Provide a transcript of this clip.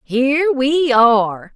Here we are.